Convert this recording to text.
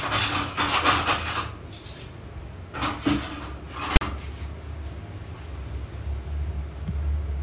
(no speech)